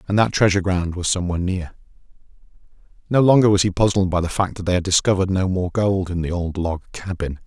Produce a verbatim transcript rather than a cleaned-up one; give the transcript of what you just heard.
and that treasure ground was somewhere near. No longer was he puzzled by the fact that they had discovered no more gold in the old log cabin.